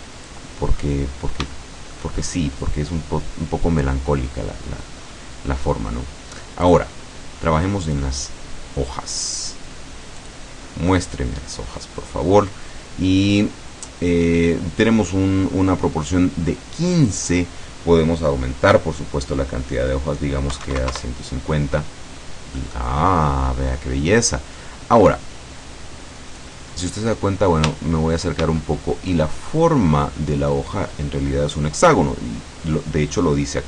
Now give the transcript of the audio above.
porque es un poco melancólica la forma, ¿no? Ahora, trabajemos en las hojas. Muéstreme las hojas, por favor. Y tenemos una proporción de 15. Podemos aumentar, por supuesto, la cantidad de hojas, digamos que a 150. Y, vea qué belleza. Ahora, si usted se da cuenta, bueno, me voy a acercar un poco, y la forma de la hoja en realidad es un hexágono, y de hecho lo dice acá.